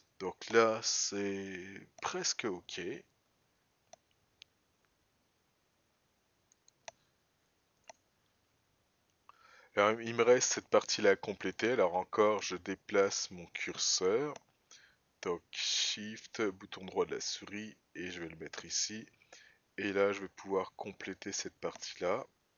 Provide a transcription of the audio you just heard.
Donc là, c'est presque OK. Alors, il me reste cette partie-là à compléter. Alors encore, je déplace mon curseur. Donc Shift, bouton droit de la souris, et je vais le mettre ici. Et là, je vais pouvoir compléter cette partie-là.